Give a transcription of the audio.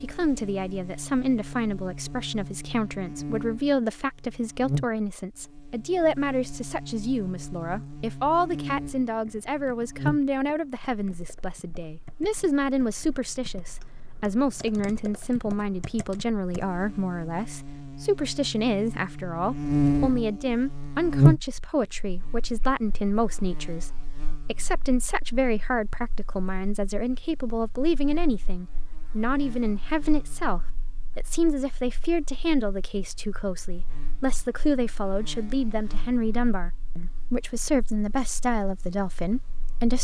He clung to the idea that some indefinable expression of his countenance would reveal the fact of his guilt or innocence. A deal that matters to such as you, Miss Laura. If all the cats and dogs as ever was come down out of the heavens this blessed day. Mrs. Madden was superstitious, as most ignorant and simple-minded people generally are, more or less. Superstition is, after all, only a dim, unconscious poetry which is latent in most natures, except in such very hard practical minds as are incapable of believing in anything, not even in heaven itself. It seems as if they feared to handle the case too closely, lest the clue they followed should lead them to Henry Dunbar, which was served in the best style of the Dolphin, and if